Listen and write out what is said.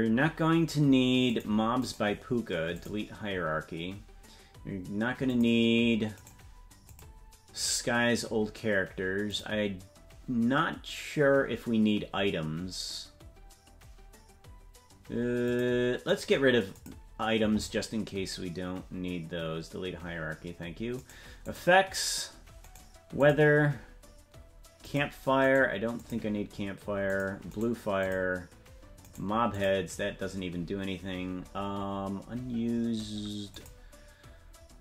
You're not going to need Mobs by Puka, delete hierarchy. You're not going to need Sky's old characters. I'm not sure if we need items. Let's get rid of items just in case we don't need those. Delete hierarchy, thank you. Effects, weather, campfire. I don't think I need campfire. Blue fire, mob heads. That doesn't even do anything. Unused